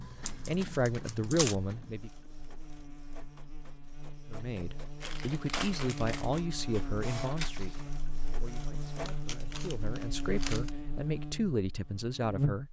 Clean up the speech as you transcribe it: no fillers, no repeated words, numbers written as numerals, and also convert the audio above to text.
Any fragment of the real woman may be made, but you could easily buy all you see of her in Bond Street. Or you might scalp her and peel her and scrape her and make 2 Lady Tippinses out of her,